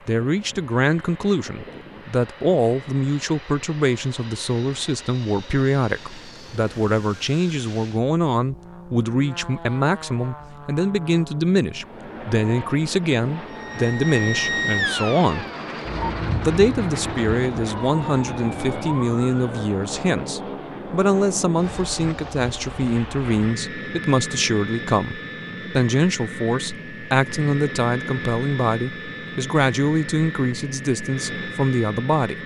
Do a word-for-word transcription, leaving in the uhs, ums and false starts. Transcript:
They reached a grand conclusion that all the mutual perturbations of the solar system were periodic, that whatever changes were going on would reach a maximum and then begin to diminish, then increase again, then diminish, and so on. The date of this period is one hundred fifty million of years hence, but unless some unforeseen catastrophe intervenes, it must assuredly come. Tangential force, acting on the tide compelling body, is gradually to increase its distance from the other body.